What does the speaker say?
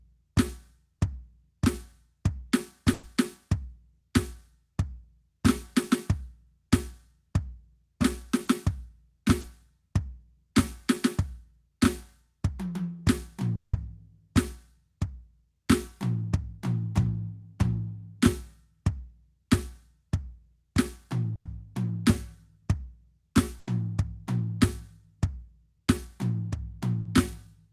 (no speech)